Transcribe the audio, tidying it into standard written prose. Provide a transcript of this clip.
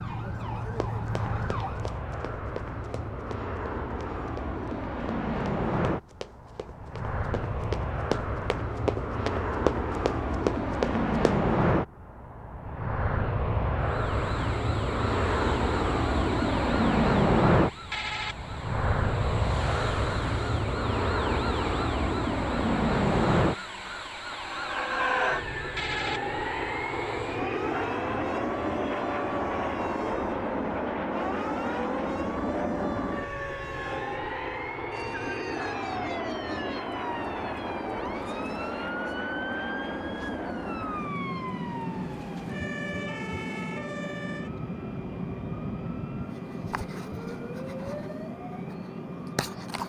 (no speech)